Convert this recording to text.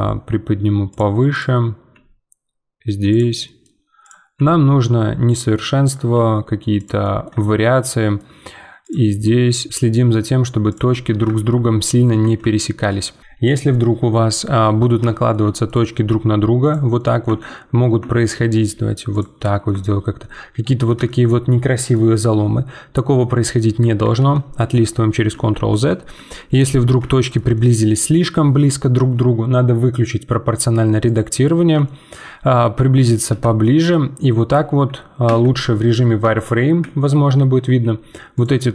приподниму повыше. Здесь нам нужно несовершенство, какие-то вариации. И здесь следим за тем, чтобы точки друг с другом сильно не пересекались. Если вдруг у вас будут накладываться точки друг на друга, вот так вот могут происходить, давайте вот так вот сделаю как-то, какие-то вот такие вот некрасивые заломы. Такого происходить не должно. Отлистываем через Ctrl-Z. Если вдруг точки приблизились слишком близко друг к другу, надо выключить пропорциональное редактирование, приблизиться поближе. И вот так вот, лучше в режиме Wireframe, возможно, будет видно, вот эти